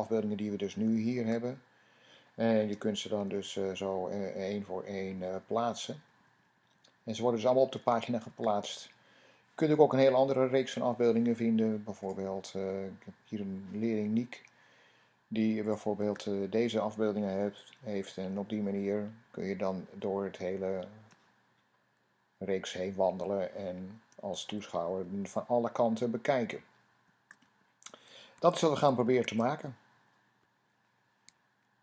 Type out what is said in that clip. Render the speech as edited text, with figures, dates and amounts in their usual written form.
afbeeldingen die we dus nu hier hebben. En je kunt ze dan dus zo 1 voor 1 plaatsen. En ze worden dus allemaal op de pagina geplaatst. Je kunt ook een hele andere reeks van afbeeldingen vinden. Bijvoorbeeld, ik heb hier een leerling Niek, die bijvoorbeeld deze afbeeldingen heeft. En op die manier kun je dan door het hele reeks heen wandelen en als toeschouwer van alle kanten bekijken. Dat is wat we gaan proberen te maken.